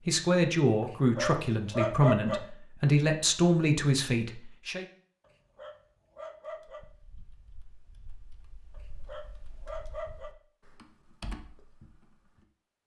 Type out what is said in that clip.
His square jaw grew truculently prominent, and he leapt stormily to his feet,